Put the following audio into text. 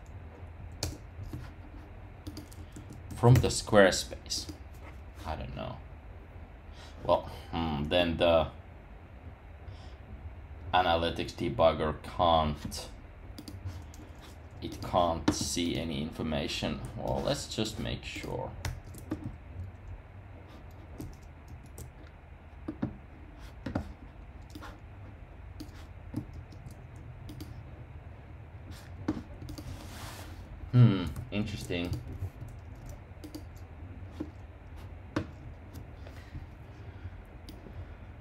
From the Squarespace. I don't know. Well, then the analytics debugger can't see any information. Well, let's just make sure. Interesting.